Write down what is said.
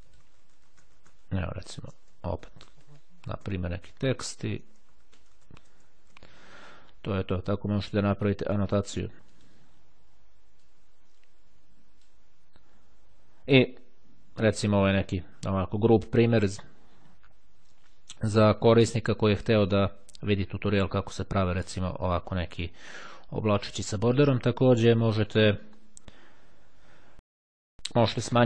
Evo recimo opet na primjer neki teksti. To je to, tako možete napraviti anotaciju. I recimo ovo je neki ovako grub primjer za korisnika koji je htio da vidi tutorial kako se prave recimo ovako neki oblačići sa borderom. Također možete smanjiti